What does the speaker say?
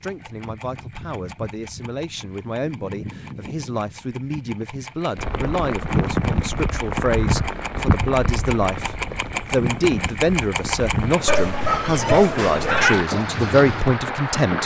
strengthening my vital powers by the assimilation with my own body of his life through the medium of his blood, relying of course upon the scriptural phrase, "For the blood is the life," though indeed the vendor of a certain nostrum has vulgarised the truism to the very point of contempt.